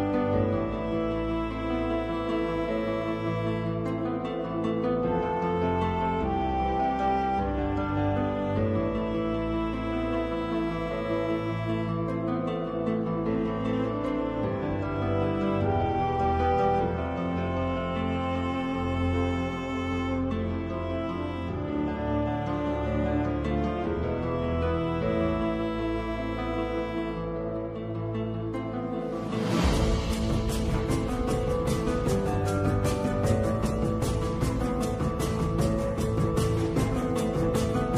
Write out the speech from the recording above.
(no speech)